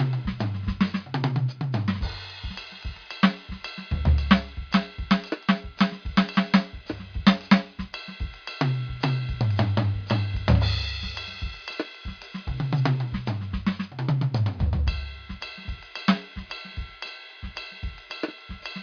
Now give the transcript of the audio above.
(no speech)